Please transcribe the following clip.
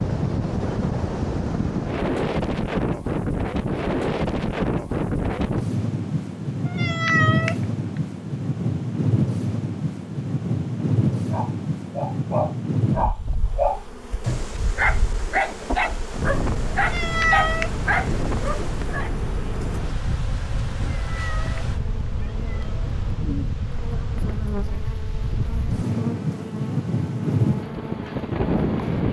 (no speech)